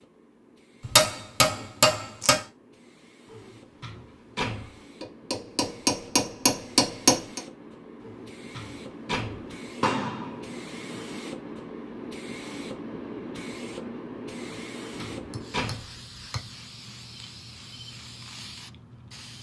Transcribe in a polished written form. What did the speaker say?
(no speech)